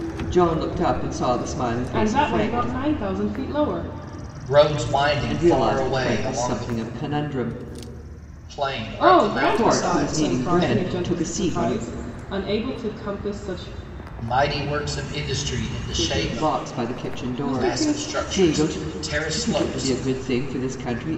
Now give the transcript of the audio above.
John looked up and saw the smiling face. And that way got 9,000 feet lower. Roads winding far away along something of a conundrum. Plain. Oh, Torque, eating bread, took a seat on it. Unable to compass such mighty works of industry in the shape of blocks by the kitchen door. Massive structures, terrace slopes. Would be a good thing for this country